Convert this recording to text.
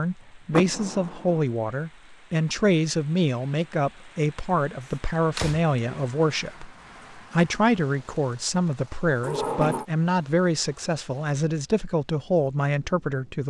vases of holy water, and trays of meal make up a part of the paraphernalia of worship. I try to record some of the prayers, but am not very successful as it is difficult to hold my interpreter to the